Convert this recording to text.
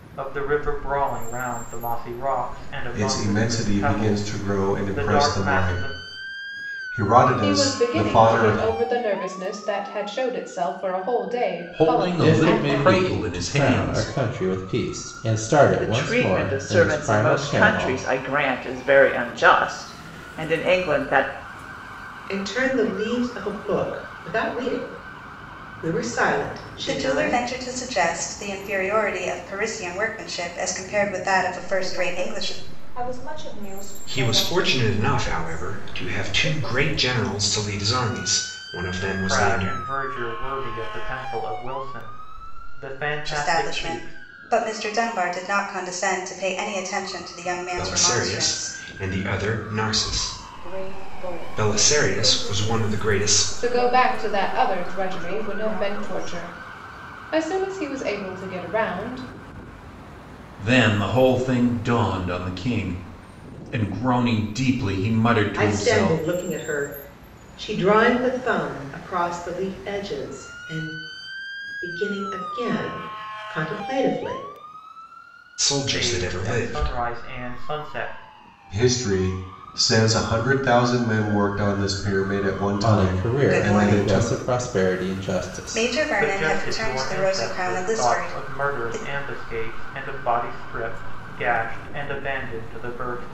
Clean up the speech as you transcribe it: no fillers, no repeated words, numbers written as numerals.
of the river brawling round the mossy rocks, and of its immensity begins to grow and impress the mind. Herodotus, the father of... over the nervousness that had showed itself for a whole day, holding a little cradle in his hands, our country with peace, and started once more. The treatment of servants in most countries, I grant, is very unjust, and in England that... And turned the leaves of a book without reading. We were silent. The jeweler ventured to suggest the inferiority of Parisian workmanship as compared with that of a first-rate Englishman. He was fortunate enough, however, to have two great generals to lead his armies. One of them was named verdure worthy of the pencil of Wilson. The fantastic chief. But Mr. Dunbar did not condescend to pay any attention to the young man's remonstrance. And the other, Narcissus. Belisarius was one of the greatest. To go back to that other drudgery would have been torture. As soon as he was able to get around... Then the whole thing dawned on the king, and groaning deeply, he muttered to himself. I stand looking at her. She drawing with thumb across the leaf edges, and beginning again, contemplatively. Soldiers that ever lived. Sunrise and sunset. History says 100,000 men worked on this pyramid at one time. On a career and they took of prosperity and justice. Major Vernon had returned to the Rosy Crown of Lisford. Of murderous ambuscades and of bodies stripped, gashed, and abandoned to the birth